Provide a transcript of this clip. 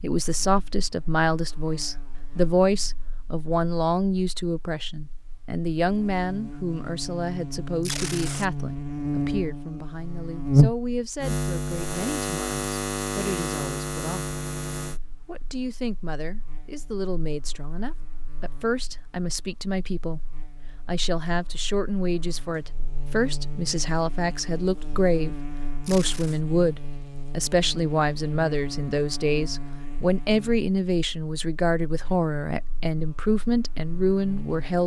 It was the softest of mildest voice, the voice of one long used to oppression, and the young man whom Ursula had supposed to be a Catholic appeared from behind the lute. So we have said for a great many tomorrows, but it is always put off. What do you think, mother? Is the little maid strong enough? But first, I must speak to my people. I shall have to shorten wages for it. First, Mrs. Halifax had looked grave. Most women would, especially wives and mothers in those days, when every innovation was regarded with horror and improvement and ruin were held